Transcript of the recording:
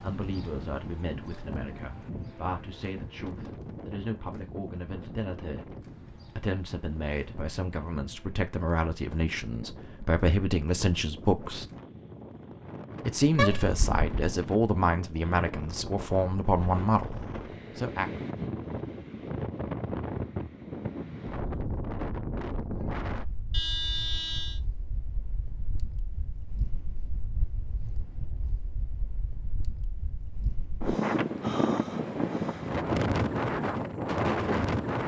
unbelievers are to be met with in America. But, to say the truth, there is no public organ of infidelity. Attempts have been made by some governments to protect the morality of nations by prohibiting licentious books. It seems at first sight as if all the minds of the Americans were formed upon one model. So